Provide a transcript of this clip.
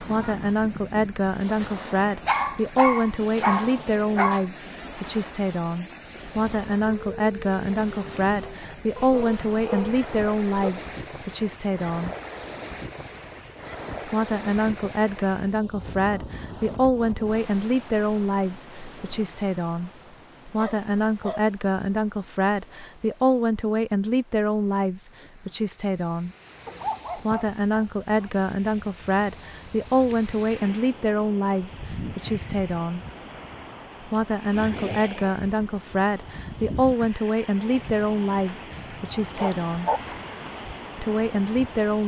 Mother and Uncle Edgar and Uncle Fred, they all went away and lived their own lives, but she stayed on. Mother and Uncle Edgar and Uncle Fred, they all went away and lived their own lives, but she stayed on. Mother and Uncle Edgar and Uncle Fred, they all went away and lived their own lives, but she stayed on. Mother and Uncle Edgar and Uncle Fred, they all went away and lived their own lives, but she stayed on. Mother and Uncle Edgar and Uncle Fred, they all went away and lived their own lives, but she stayed on. Mother and Uncle Edgar and Uncle Fred, they all went away and lived their own lives, but she stayed on. Away and lived their own